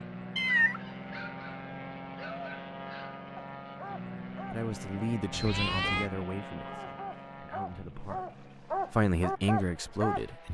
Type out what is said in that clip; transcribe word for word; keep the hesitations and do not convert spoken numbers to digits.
But I was to lead the children altogether away from it and out into the park. Finally, his anger exploded,